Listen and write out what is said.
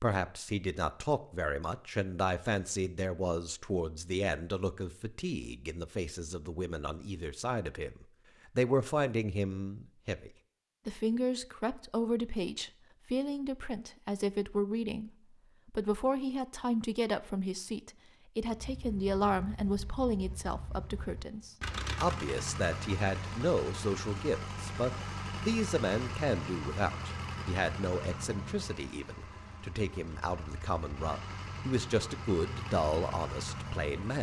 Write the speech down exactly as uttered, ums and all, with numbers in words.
Perhaps he did not talk very much, and I fancied there was, towards the end, a look of fatigue in the faces of the women on either side of him. They were finding him heavy. The fingers crept over the page, feeling the print as if it were reading. But before he had time to get up from his seat, it had taken the alarm and was pulling itself up the curtains. Obvious that he had no social gifts, but these a man can do without. He had no eccentricity even, to take him out of the common run. He was just a good, dull, honest, plain man.